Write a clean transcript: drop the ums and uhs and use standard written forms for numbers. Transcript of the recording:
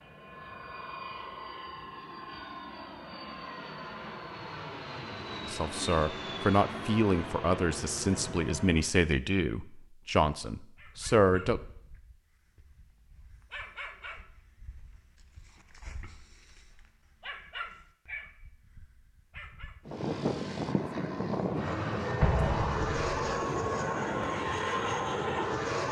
Sir, for not feeling for others as sensibly as many say they do. Johnson. Sir, don't...